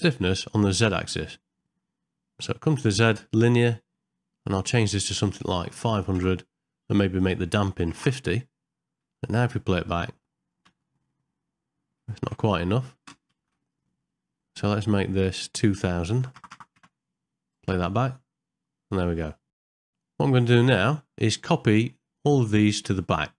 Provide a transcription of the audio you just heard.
stiffness on the Z-axis. So come to the Z, linear, and I'll change this to something like 500 and maybe make the damping 50. And now if we play it back, it's not quite enough. So let's make this 2000. Play that back, and there we go. What I'm going to do now is copy all of these to the back.